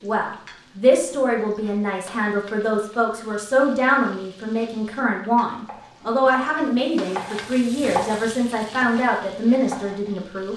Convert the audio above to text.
Well, this story will be a nice handle for those folks who are so down on me for making currant wine, although I haven't made any for 3 years ever since I found out that the minister didn't approve.